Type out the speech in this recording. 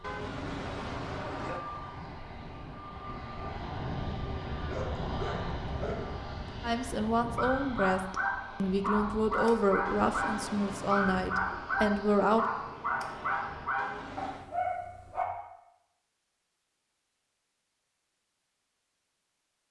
Times in one's own breast. Entwicklung rode over, rough and smooth all night, and were out.